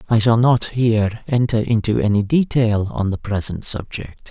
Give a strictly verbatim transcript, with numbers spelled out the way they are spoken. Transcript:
I shall not here enter into any detail on the present subject.